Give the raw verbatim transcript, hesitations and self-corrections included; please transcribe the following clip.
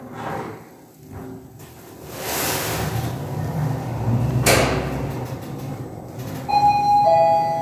(no speech)